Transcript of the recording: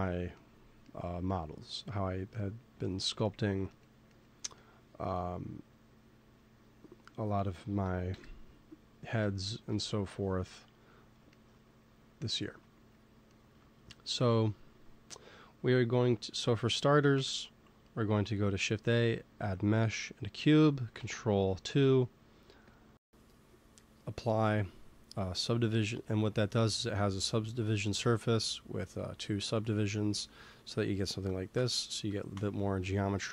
my models, how I had been sculpting a lot of my heads and so forth this year. So we are going to, so for starters, we're going to go to Shift A, add mesh and a cube, Control 2, apply subdivision, and what that does is it has a subdivision surface with 2 subdivisions so that you get something like this, so you get a bit more geometry